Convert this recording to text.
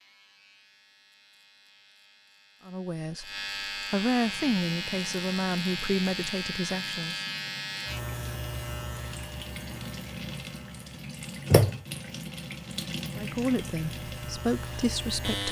Unawares, a rare thing in the case of a man who premeditated his actions. I call it then, spoke disrespect